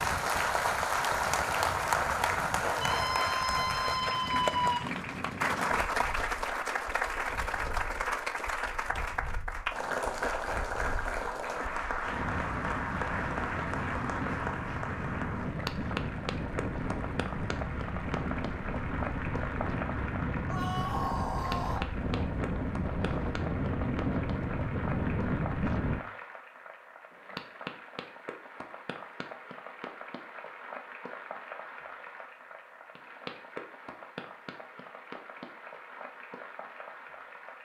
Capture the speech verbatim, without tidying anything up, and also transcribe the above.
(no speech)